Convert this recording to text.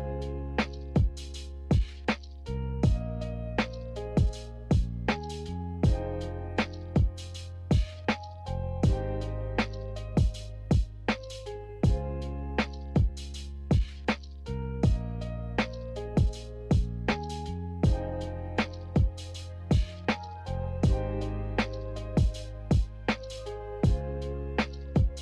(no speech)